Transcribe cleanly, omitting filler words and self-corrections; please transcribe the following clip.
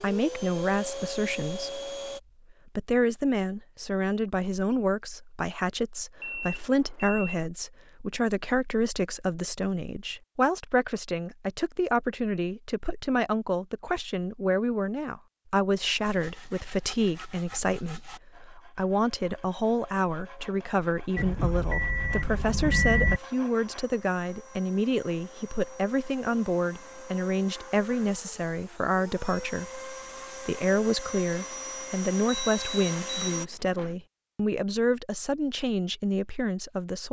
I make no rash assertions. But there is the man, surrounded by his own works, by hatchets, by flint arrowheads, which are the characteristics of the Stone Age. Whilst breakfasting, I took the opportunity to put to my uncle the question where we were now. I was shattered with fatigue and excitement. I wanted a whole hour to recover even a little. The professor said a few words to the guide, and immediately he put everything on board and arranged every necessary for our departure. The air was clear, and the northwest wind blew steadily. We observed a sudden change in the appearance of the soil.